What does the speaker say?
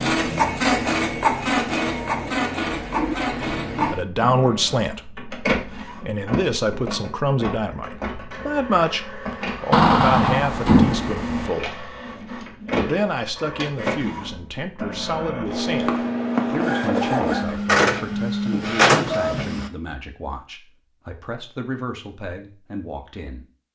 at a downward slant. And in this, I put some crumbs of dynamite. Not much, only about half a teaspoonful. And then I stuck in the fuse and tamped her solid with sand. Here is my chance I found for testing the reverse action of the magic watch. I pressed the reversal peg and walked in.